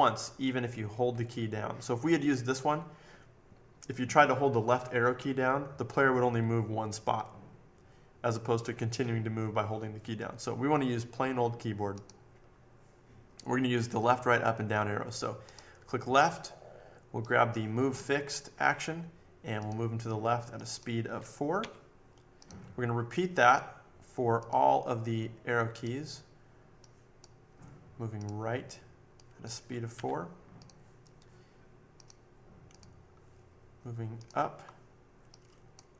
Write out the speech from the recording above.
once, even if you hold the key down. So if we had used this one, if you tried to hold the left arrow key down, the player would only move one spot, as opposed to continuing to move by holding the key down. So we want to use plain old keyboard. We're going to use the left, right, up, and down arrows. So click left, we'll grab the move fixed action, and we'll move them to the left at a speed of 4. We're going to repeat that for all of the arrow keys, moving right at a speed of 4, moving up